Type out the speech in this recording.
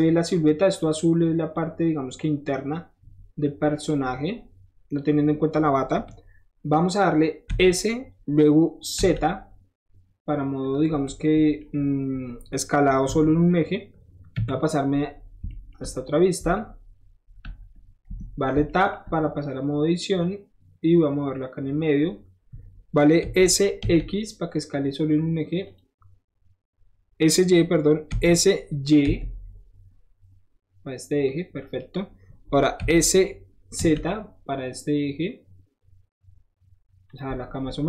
la silueta. Esto azul es la parte, digamos que interna del personaje, no teniendo en cuenta la bata. Vamos a darle S, luego Z, para modo, digamos que escalado solo en un eje. Voy a pasarme a esta otra vista, vale Tab para pasar a modo edición y voy a moverlo acá en el medio. Vale SX para que escale solo en un eje. SY, perdón, SY para este eje, perfecto. Ahora SZ para este eje. Vamos a darle acá más o menos.